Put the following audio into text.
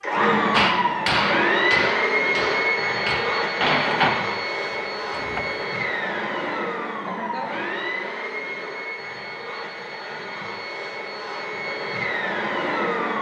(no speech)